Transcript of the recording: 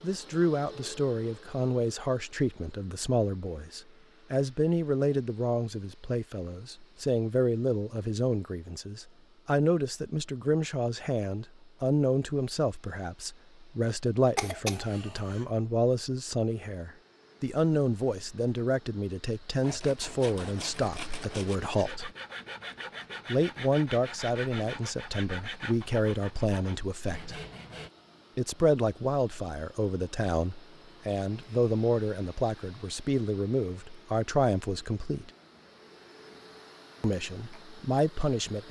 This drew out the story of Conway's harsh treatment of the smaller boys, as Benny related the wrongs of his playfellows, saying very little of his own grievances. I noticed that Mr. Grimshaw's hand, unknown to himself perhaps, rested lightly from time to time on Wallace's sunny hair. The unknown voice then directed me to take 10 steps forward and stop at the word halt. Late one dark Saturday night in September, we carried our plan into effect. It spread like wildfire over the town, and, though the mortar and the placard were speedily removed, our triumph was complete. My punishment